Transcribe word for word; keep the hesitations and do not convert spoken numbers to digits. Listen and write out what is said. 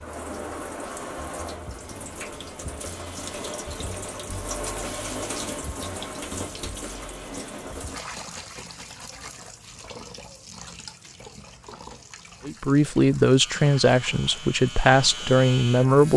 Briefly, those transactions which had passed during memorable